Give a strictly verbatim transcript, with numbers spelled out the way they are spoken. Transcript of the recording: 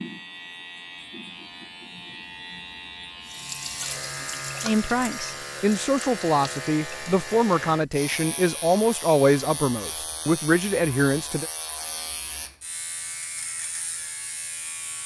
Same price. In social philosophy, the former connotation is almost always uppermost, with rigid adherence to the